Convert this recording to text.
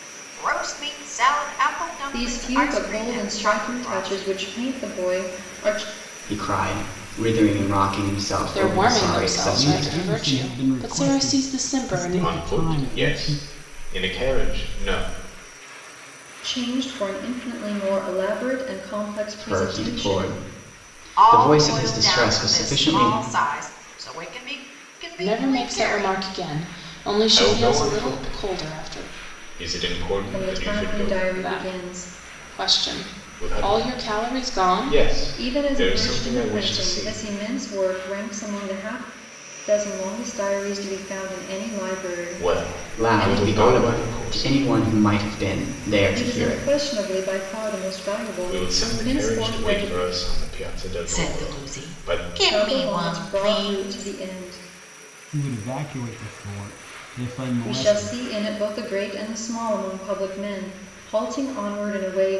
Roast meat, salad, apple dumplings, these few but bold and striking touches which paint the boy are... He cried, writhing and rocking himself. They're warming themselves right to virtue. But Sarah sees the simper and... On foot, yes. In a carriage, no. Changed for an infinitely more elaborate and complex presentation. The voice of his distress was sufficiently small size, so it can be never makes that remark again. Only she feels a little colder after. Is it important that you should go? Diary begins. Question. All your calories gone? Yes. Even as a something I wish to see. This immense work ranks among the half-dozen longest diaries to be found in any library. Well, loud to be audible to anyone who might have been there to hear it. It is unquestionably by far the most valuable. We will send the carriage to wait for us on the Piazza del Duomo. Give me one, please. To the end. He would evacuate the fort. We shall see in it both the great and the small among public men, halting onward in a way